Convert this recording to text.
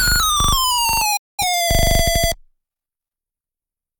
(no speech)